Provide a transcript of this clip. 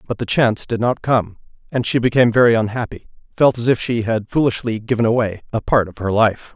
but the chance did not come, and she became very unhappy, felt as if she had foolishly given away a part of her life.